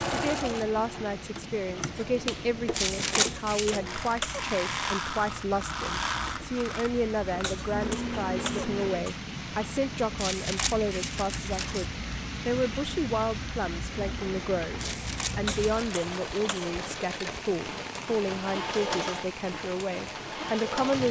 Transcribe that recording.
Forgetting the last night's experience, forgetting everything except how we had twice chased and twice lost them, seeing only another and the grandest prize slipping away, I sent Jock on and followed as fast as I could. There were bushy wild plums flanking the groves, and beyond them the ordinary scattered falling hindquarters as they canter away, and a common